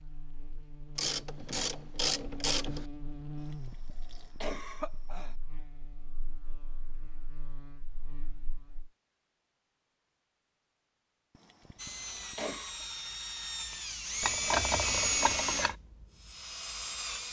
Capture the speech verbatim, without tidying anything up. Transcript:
(no speech)